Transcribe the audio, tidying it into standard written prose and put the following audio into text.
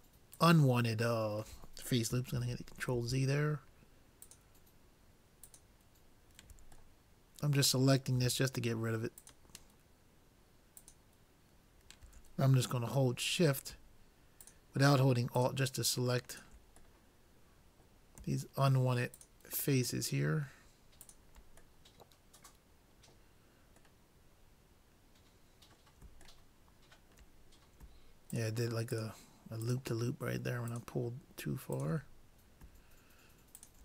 unwanted face loops. Gonna hit Control Z there. I'm just selecting this just to get rid of it. I'm just going to hold Shift without holding Alt just to select these unwanted faces here. Yeah, I did like a loop to loop right there when I pulled too far.